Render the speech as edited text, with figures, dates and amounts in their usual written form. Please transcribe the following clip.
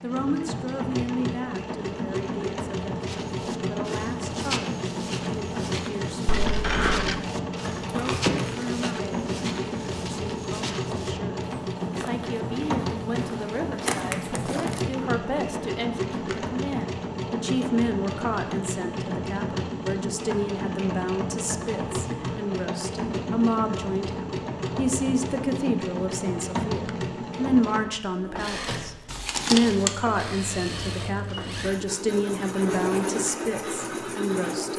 The Romans drove nearly back to the very gates of Bethlehem, but a last charge of the fierce war broke their firm array and Psyche obediently went to the riverside, prepared to do her best to execute the command. The chief men were caught and sent to the capital, where Justinian had them bound to spits and roasted. A mob joined him. He seized the cathedral of St. Sophia, and then marched on the palace. Men were caught and sent to the capital, where Justinian had them bound to spits and roasted.